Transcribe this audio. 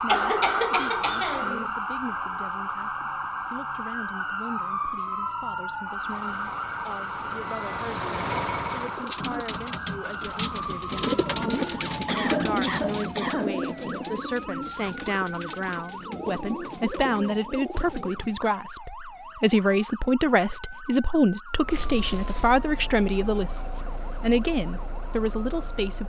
No. The bigness of Devlin Castle. He looked around him with wonder and pity at his father's humble surroundings. If your brother heard you, he would conspire against you as your uncle did against your father. In a dark, noiseless wave, the serpent sank down on the ground. Weapon, and found that it fitted perfectly to his grasp. As he raised the point to rest, his opponent took his station at the farther extremity of the lists, and again there was a little space of